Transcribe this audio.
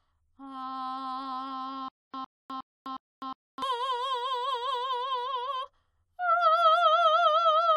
(no speech)